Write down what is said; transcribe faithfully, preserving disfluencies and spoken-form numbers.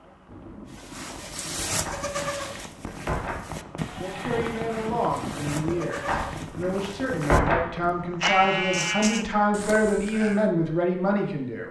Can't tell you never long in a year. And there was certain that Tom can file with a hundred times better than even men with ready money can do.